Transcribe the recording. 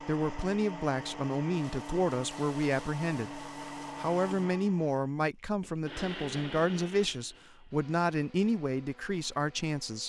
There were plenty of blacks on Omin to thwart us were we apprehended. However many more might come from the temples and gardens of Ishus would not in any way decrease our chances.